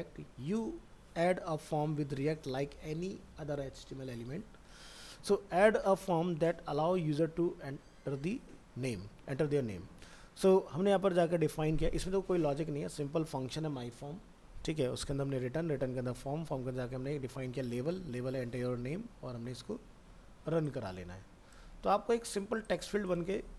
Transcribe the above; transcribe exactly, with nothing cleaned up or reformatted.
you add a form with React like any other H T M L element. So add a form that allow user to enter the name, enter their name. So हमने यहाँ पर जाकर define किया, इसमें तो कोई logic नहीं है, सिंपल फंक्शन है माई फॉर्म, ठीक है। उसके अंदर हमने रिटर्न, रिटर्न के अंदर फॉर्म, फॉर्म के अंदर जाकर हमने डिफाइन किया लेवल, लेवल है एंटर योर नेम, और हमने इसको रन करा लेना है। तो आपको एक सिंपल टेक्स्ट फील्ड बन के